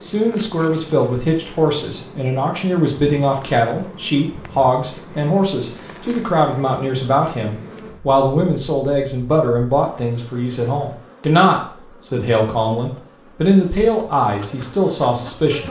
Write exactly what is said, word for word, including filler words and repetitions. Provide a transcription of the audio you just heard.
Soon the square was filled with hitched horses, and an auctioneer was bidding off cattle, sheep, hogs, and horses to the crowd of mountaineers about him, while the women sold eggs and butter and bought things for use at home. "Gnat," said Hale calmly, but in the pale eyes he still saw suspicion.